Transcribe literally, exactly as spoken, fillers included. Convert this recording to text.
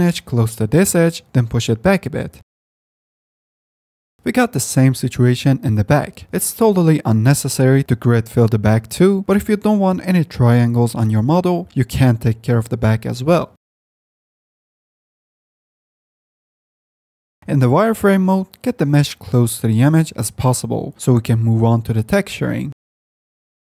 edge close to this edge, then push it back a bit. We got the same situation in the back. It's totally unnecessary to grid fill the back too, but if you don't want any triangles on your model, you can take care of the back as well. In the wireframe mode, get the mesh close to the image as possible so we can move on to the texturing.